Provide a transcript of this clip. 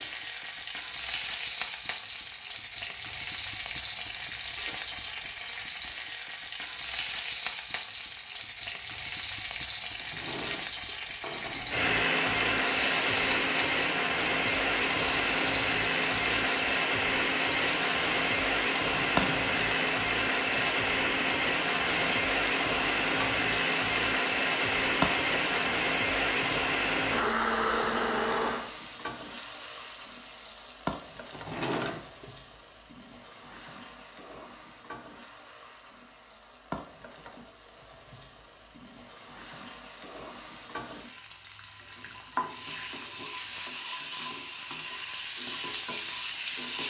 (no speech)